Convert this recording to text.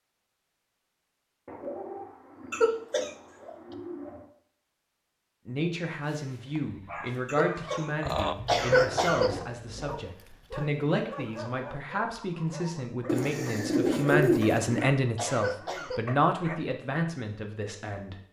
Nature has in view, in regard to humanity, in ourselves as the subject. To neglect these might perhaps be consistent with the maintenance of humanity as an end in itself, but not with the advancement of this end.